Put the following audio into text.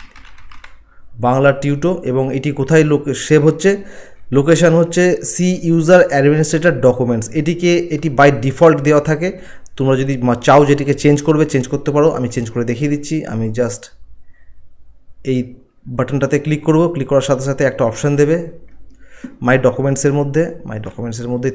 বাংলা টিউটো, এবং এটি কোথায় সেভ হচ্ছে, লোকেশান হচ্ছে সি ইউজার অ্যাডমিনিস্ট্রেটর ডকুমেন্টস। এটি বাই ডিফল্ট দেওয়া থাকে, তোমরা যদি চাও যেটিকে চেঞ্জ করতে পারো। আমি চেঞ্জ করে দেখিয়ে দিচ্ছি। আমি জাস্ট এই বাটনটাতে ক্লিক করব, ক্লিক করার সাথে সাথে একটা অপশান দেবে মাই ডকুমেন্টসের মধ্যে